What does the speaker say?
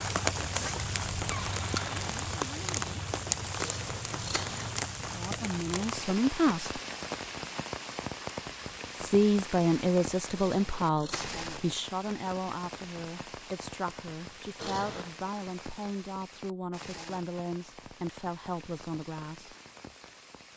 A minnow swimming past. Seized by an irresistible impulse, he shot an arrow after her. It struck her. She felt a violent pain dart through one of his slender limbs and fell helpless on the grass.